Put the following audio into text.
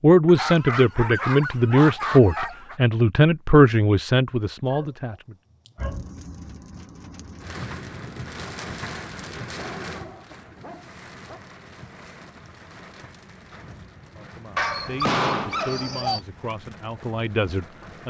Word was sent of their predicament to the nearest fort, and Lieutenant Pershing was sent with a small detachment. They marched 30 miles across an alkali desert